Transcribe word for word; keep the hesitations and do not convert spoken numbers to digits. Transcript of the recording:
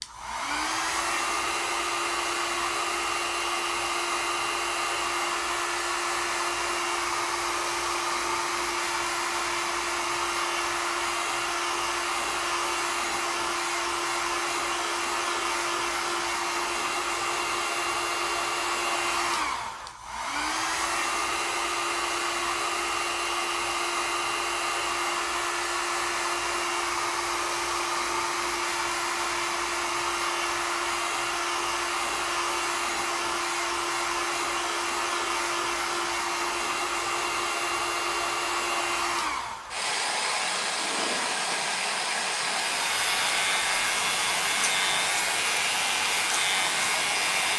(no speech)